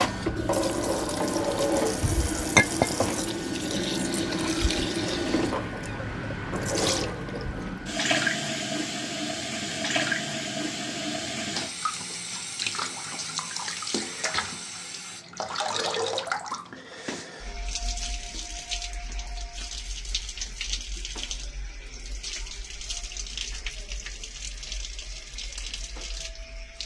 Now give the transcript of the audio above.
(no speech)